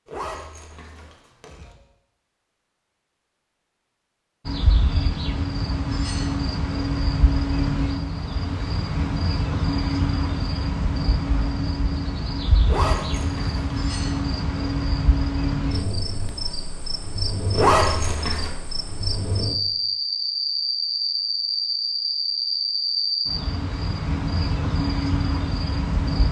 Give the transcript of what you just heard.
(no speech)